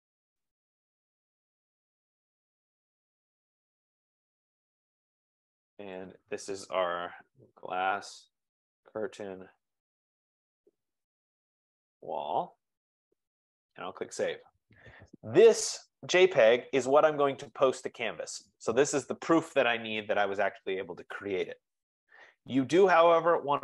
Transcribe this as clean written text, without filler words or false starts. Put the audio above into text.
And this is our glass curtain wall. And I'll click save. This JPEG is what I'm going to post to Canvas. So this is the proof that I need that I was actually able to create it. You do, however, want